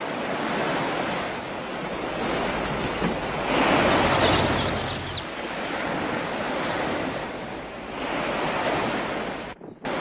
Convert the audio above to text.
(no speech)